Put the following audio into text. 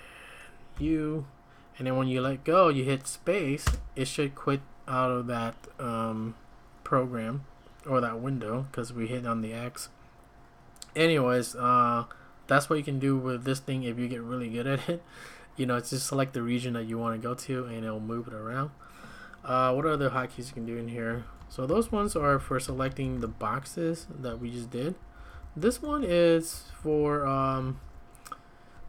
U, and then when you let go, you hit space, it should quit out of that program or that window because we hit on the X. Anyways, that's what you can do with this thing if you get really good at it. You know, it's just select the region that you want to go to and it'll move it around. What other hotkeys you can do in here? So those ones are for selecting the boxes that we just did. This one is for